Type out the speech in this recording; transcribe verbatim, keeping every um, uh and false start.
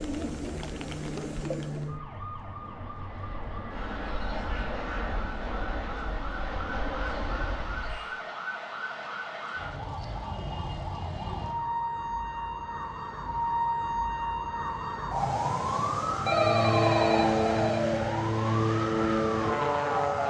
(no speech)